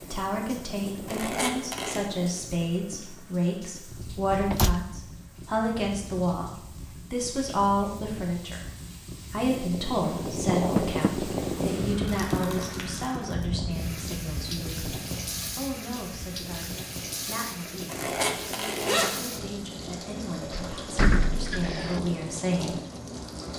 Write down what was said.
The tower could take things such as spades, rakes, water pots, hung against the wall. This was all the furniture. I have been told, said the Count, that you do not always yourselves understand the signals you use. Oh no, said the gardener, not indeed. There is no danger that anyone attempts to understand what we are saying.